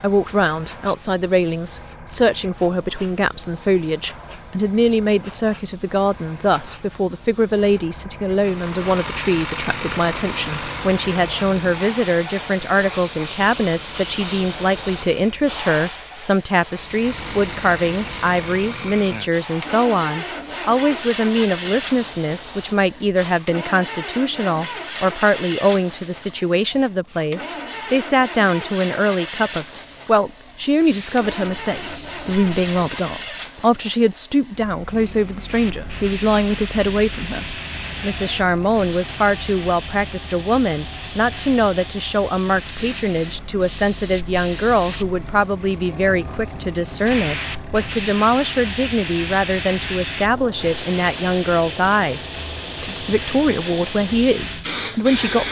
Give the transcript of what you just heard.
I walked round, outside the railings, searching for her between gaps in the foliage, and had nearly made the circuit of the garden thus before the figure of a lady sitting alone under one of the trees attracted my attention. When she had shown her visitor different articles in cabinets that she deemed likely to interest her, some tapestries, wood carvings, ivories, miniatures, and so on, always with a mien of listlessness which might either have been constitutional or partly owing to the situation of the place, they sat down to an early cup of tea. Well, she only discovered her mistake, the room being rather dark, after she had stooped down close over the stranger, who was lying with his head away from her. Mrs. Charmone was far too well-practiced a woman not to know that to show a marked patronage to a sensitive young girl who would probably be very quick to discern it was to demolish her dignity rather than to establish it in that young girl's eyes. It's the Victoria Ward where he is, and when she got